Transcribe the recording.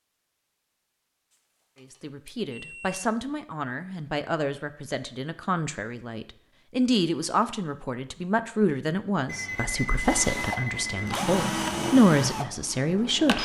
Variously repeated, by some to my honour, and by others represented in a contrary light. Indeed, it was often reported to be much ruder than it was, us who profess it to understand the whole, nor is it necessary we should.